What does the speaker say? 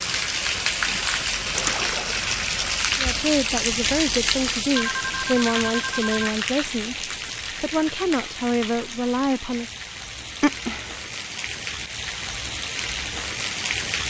I heard that was a very good thing to do when one wants to learn one's lesson, but one cannot, however, rely upon it.